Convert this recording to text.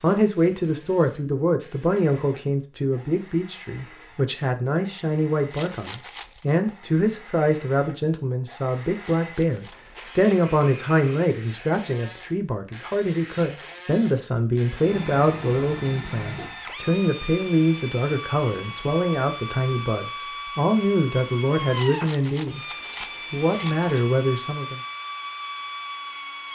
On his way to the store through the woods, the bunny uncle came to a big beech tree, which had nice shiny white bark on it. And, to his surprise, the rabbit gentleman saw a big black bear standing up on his hind legs and scratching at the tree bark as hard as he could. Then the sunbeam played about the little green plant, turning the pale leaves a darker color and swelling out the tiny buds. All knew that the Lord had risen indeed. What matter whether some of them